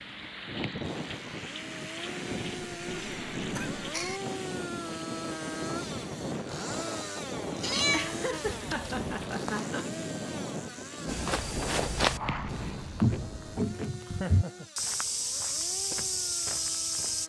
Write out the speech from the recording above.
(no speech)